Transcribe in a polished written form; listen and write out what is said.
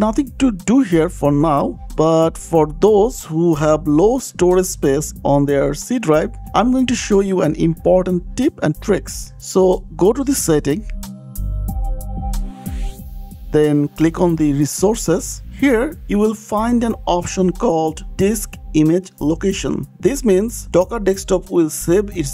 nothing to do here for now, but for those who have low storage space on their C drive, I'm going to show you an important tip and tricks. So go to the setting, then click on the resources. Here you will find an option called disk image location. This means Docker Desktop will save its